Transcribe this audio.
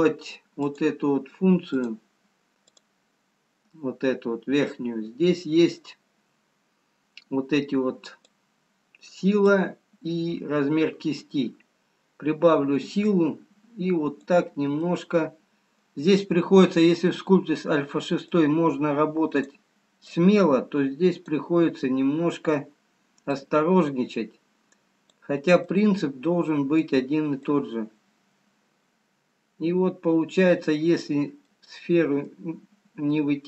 вот эту вот функцию, вот эту вот верхнюю, здесь есть вот эти вот сила и размер кисти. Прибавлю силу и вот так немножко. Здесь приходится, если в Sculptris Alpha 6 можно работать смело, то здесь приходится немножко осторожничать. Хотя принцип должен быть один и тот же. И вот получается, если сферу не вытягивать,